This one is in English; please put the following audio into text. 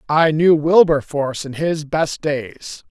I knew Wilberforce in his best days.